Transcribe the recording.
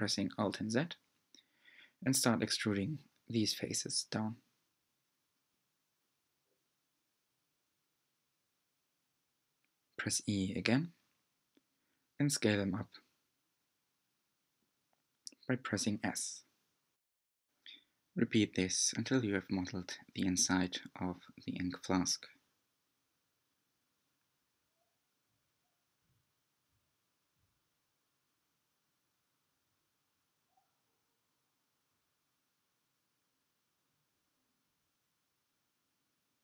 pressing Alt and Z, and start extruding these faces down. Press E again and scale them up by pressing S. Repeat this until you have modeled the inside of the ink flask.